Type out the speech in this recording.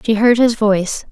She heard his voice.